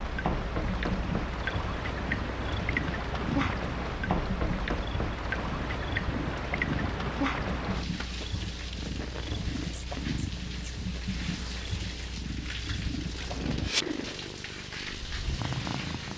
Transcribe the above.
(no speech)